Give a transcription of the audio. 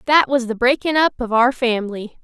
That was the breaking up of our family.